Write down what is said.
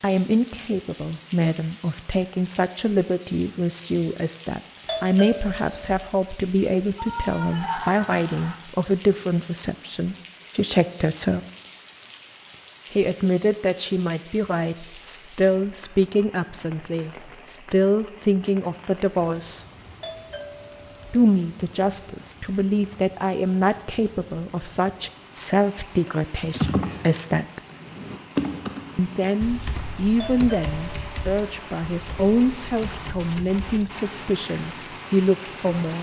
I am incapable, madam, of taking such a liberty with you as that. I may perhaps have hoped to be able to tell him, by writing, of a different reception. She checked herself. He admitted that she might be right, still speaking absently, still thinking of the divorce. Do me the justice to believe that I am not capable of such self-degradation as that. And then, even then, urged by his own self-tormenting suspicion, he looked for more.